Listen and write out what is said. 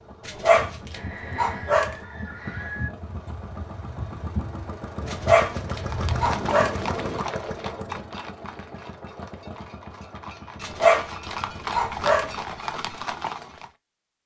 (no speech)